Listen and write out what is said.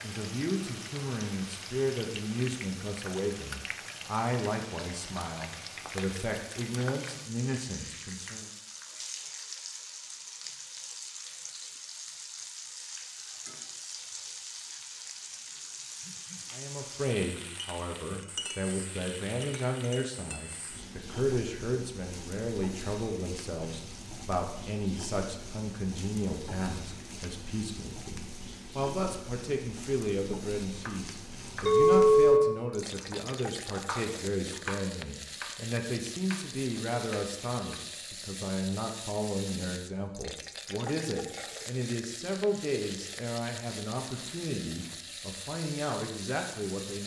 With a view to humoring the spirit of amusement thus awakened, I likewise smile, but affect ignorance and innocence concerning. I am afraid, however, that with the advantage on their side, the Kurdish herdsmen rarely trouble themselves about any such uncongenial task as peacemaking. While thus partaking freely of the bread and cheese, they do not fail to notice that the others partake very sparingly, and that they seem to be rather astonished because I am not following their example. What is it? And it is several days ere I have an opportunity of finding out exactly what they